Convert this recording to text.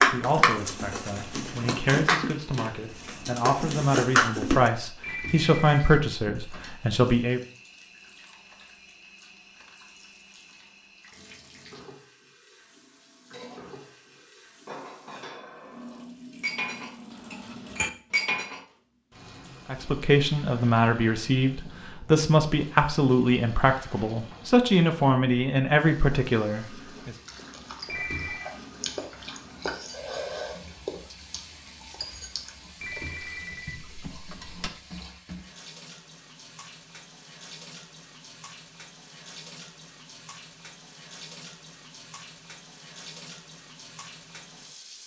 We also expect that, when he carries his goods to market, and offers them at a reasonable price, he shall find purchasers, and shall be able explication of the matter be received. This must be absolutely impracticable. Such a uniformity in every particular is